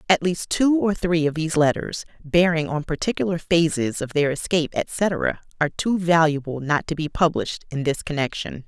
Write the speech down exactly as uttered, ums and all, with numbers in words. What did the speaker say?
At least two or three of these letters, bearing on particular phases of their escape, et cetera, are too valuable not to be published in this connection.